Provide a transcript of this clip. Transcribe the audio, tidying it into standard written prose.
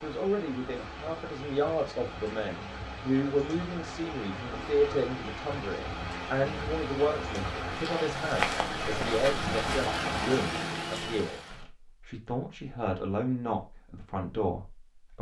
There was already within half a dozen yards of the men who were moving scenery from the theatre into the tundra, and one of the workmen put up his hand as the edge of the room appeared. She thought she heard a low knock at the front door.